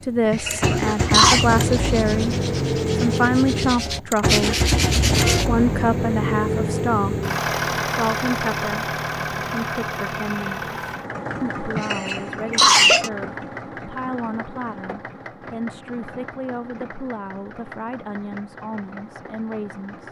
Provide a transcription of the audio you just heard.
To this, add half a glass of sherry, some finely chopped truffles, 1 cup and a half of stock, salt and pepper, and cook for 10 minutes. The pulao is ready to be served. Pile on a platter, then strew thickly over the pulao the fried onions, almonds, and raisins.